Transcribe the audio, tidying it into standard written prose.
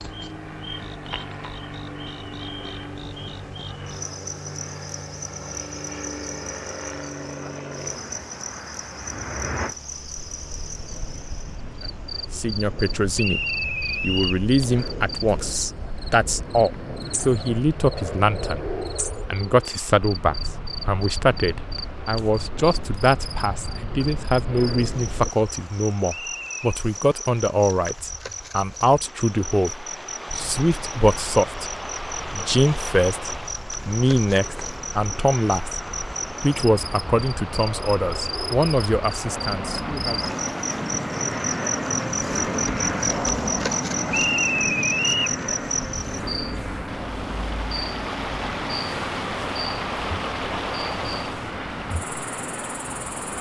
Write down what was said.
Signor Petrozzini, you will release him at once. That's all. So he lit up his lantern and got his saddlebags, and we started. I was just to that pass. I didn't have no reasoning faculties no more, but we got under all right. I'm out through the hole. Swift but soft. Jim first, me next, and Tom last, which was according to Tom's orders. One of your assistants who had...